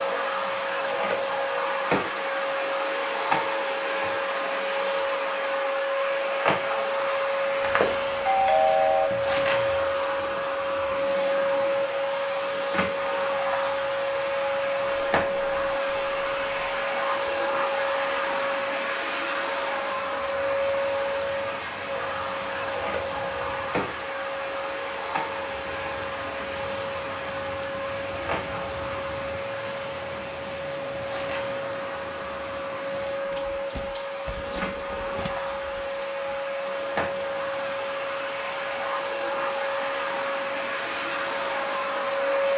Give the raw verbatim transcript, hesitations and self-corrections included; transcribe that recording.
(no speech)